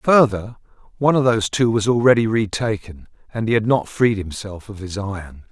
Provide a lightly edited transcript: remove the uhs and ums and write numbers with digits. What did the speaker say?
Further, one of those two was already retaken, and he had not freed himself of his iron.